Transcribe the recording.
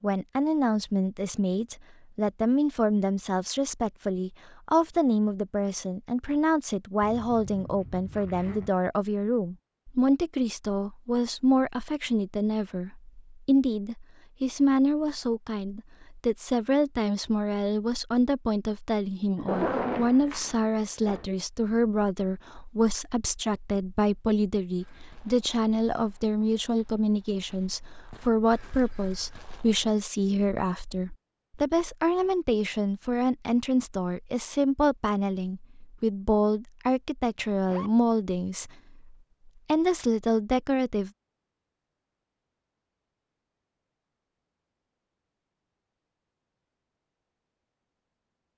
When an announcement is made, let them inform themselves respectfully of the name of the person and pronounce it while holding open for them the door of your room. Monte Cristo was more affectionate than ever. Indeed, his manner was so kind that several times Morrel was on the point of telling him all. One of Sarah's letters to her brother was abstracted by Polidori, the channel of their mutual communications, for what purpose we shall see hereafter. The best ornamentation for an entrance door is simple paneling, with bold architectural moldings and as little decorative